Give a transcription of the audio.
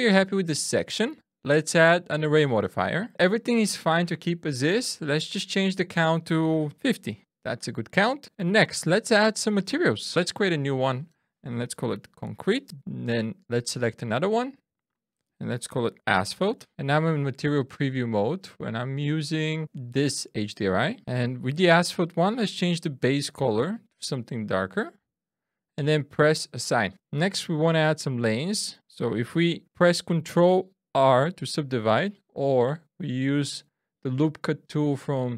We're happy with this section. Let's add an array modifier. Everything is fine to keep as is. Let's just change the count to 50. That's a good count. And next, let's add some materials. Let's create a new one and let's call it concrete. And then let's select another one and let's call it asphalt. And now I'm in material preview mode when I'm using this HDRI. And with the asphalt one, let's change the base color to something darker and then press assign. Next, we want to add some lanes. So if we press Ctrl R to subdivide, or we use the loop cut tool from